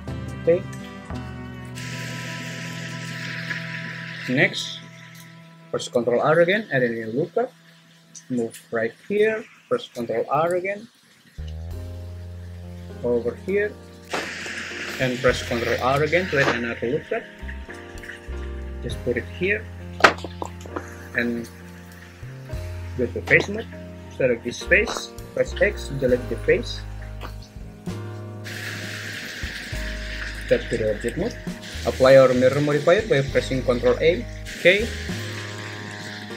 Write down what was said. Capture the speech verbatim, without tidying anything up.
Okay. Next, press Control R again, and then you look up, move right here, press Control R again, over here, and press Control R again to add another lookup. Just put it here, and go to face mode, select this face, press X, select the face, step to the object mode, apply our mirror modifier by pressing Control A, okay,